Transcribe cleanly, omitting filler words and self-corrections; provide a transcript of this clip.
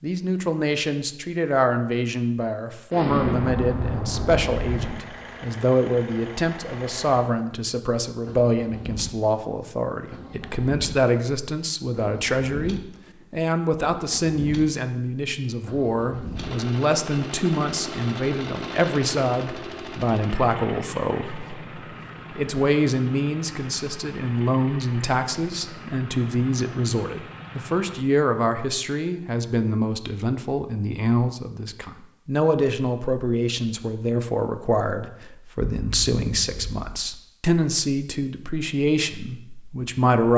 These neutral nations treated our invasion by our former limited and special agent as though it were the attempt of a sovereign to suppress a rebellion against lawful authority. It commenced that existence without a treasury, and without the sinews and the munitions of war, was in less than 2 months invaded on every side by an implacable foe. Its ways and means consisted in loans and taxes, and to these it resorted. The first year of our history has been the most eventful in the annals of this kind. No additional appropriations were therefore required for the ensuing 6 months. Tendency to depreciation, which might arise